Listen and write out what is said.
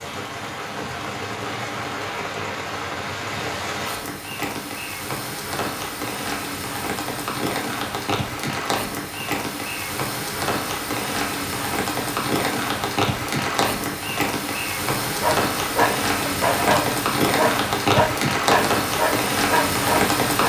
(no speech)